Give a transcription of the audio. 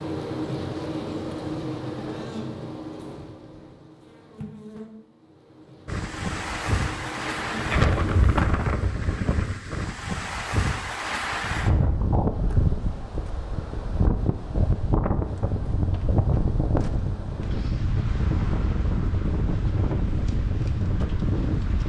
(no speech)